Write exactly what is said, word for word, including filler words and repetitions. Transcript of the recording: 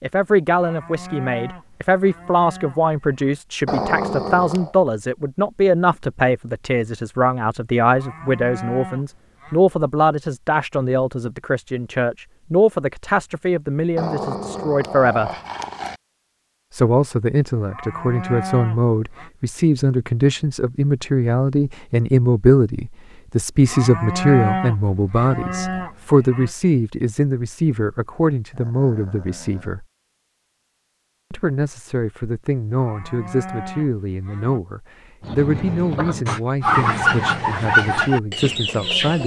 If every gallon of whiskey made, if every flask of wine produced should be taxed a thousand dollars, it would not be enough to pay for the tears it has wrung out of the eyes of widows and orphans, nor for the blood it has dashed on the altars of the Christian Church, nor for the catastrophe of the millions it has destroyed forever. So also the intellect, according to its own mode, receives under conditions of immateriality and immobility the species of material and mobile bodies, for the received is in the receiver according to the mode of the receiver. If it were necessary for the thing known to exist materially in the knower, there would be no reason why things which have a material existence outside